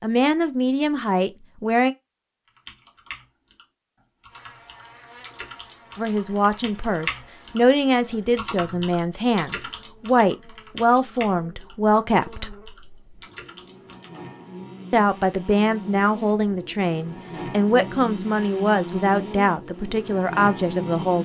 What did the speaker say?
A man of medium height, wearing over his watch and purse, noting as he did so the man's hands, white, well-formed, well-kept. Out by the band now holding the train, and Whitcomb's money was without doubt the particular object of the whole